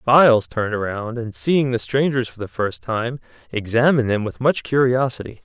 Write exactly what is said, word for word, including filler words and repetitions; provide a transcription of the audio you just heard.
Files turned around and, seeing the strangers for the first time, examined them with much curiosity.